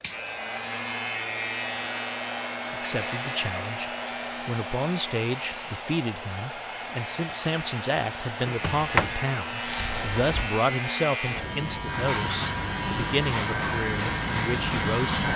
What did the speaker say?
accepted the challenge, went up on the stage, defeated him, and since Samson's act had been the talk of the town, thus brought himself into instant notice, the beginning of a career in which he rose to